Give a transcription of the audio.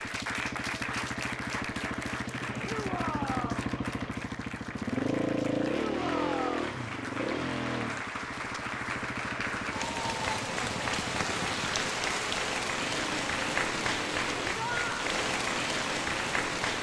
(no speech)